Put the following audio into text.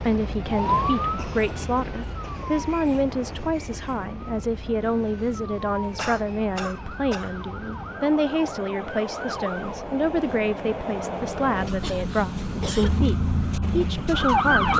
and if he can defeat with great slaughter, his monument is twice as high as if he had only visited on his brother man a plain undoing. Then they hastily replaced the stones, and over the grave they placed the slab that they had brought, 6 feet, each pushing hard